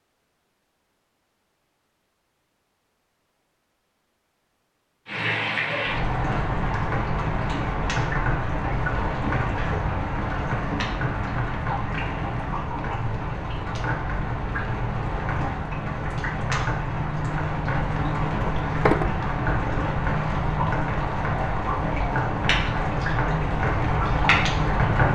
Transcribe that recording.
(no speech)